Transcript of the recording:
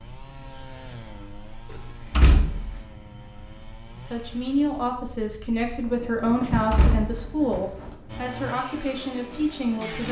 such menial offices connected with her own house and the school, as her occupation of teaching will prevent